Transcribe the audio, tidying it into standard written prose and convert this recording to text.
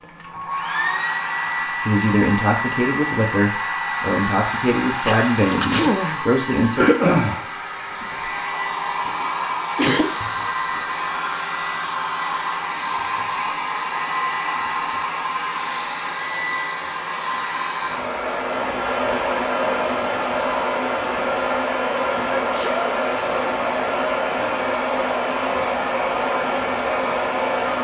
He was either intoxicated with liquor or intoxicated with pride and vanity, grossly insulted.